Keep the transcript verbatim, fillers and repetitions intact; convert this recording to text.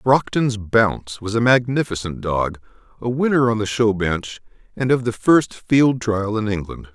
Brockton's Bounce was a magnificent dog, a winner on the show bench, and of the first field trial in England.